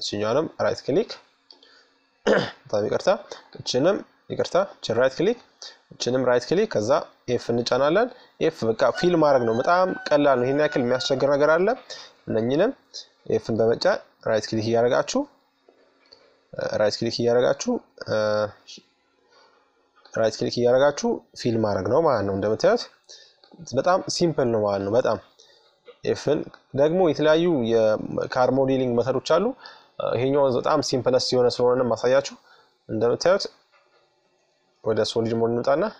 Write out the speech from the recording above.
እቺኛውንም ራይት ክሊክ በጣም ይቅርታ እቺንም ይቅርታ እቺን ራይት ክሊክ እቺንም ራይት ክሊክ ከዛ ኤፍ እንጫናለን ኤፍ በቃ ፊል ማድረግ ነው በጣም ቀላል ነው ይሄን ያክል የሚያስቸግር ነገር አለ እነኚህንም ኤፍን በመጫን ራይት ክሊክ ያደርጋችሁ ራይት ክሊክ ያደርጋችሁ ፊል ማድረግ ነው ማለት ነው እንደምታዩት በጣም ሲምፕል ነው ማለት ነው በጣም ኤፍን ደግሞ የተለያዩ የካር ሞዴሊንግ ሜተዶች አሉ ይሄኛው በጣም ሲምፕልስ የሆነ ስለሆነ ማሳያችሁ እንደምታዩት ወደ ሶሊድ ሞድ እንጣና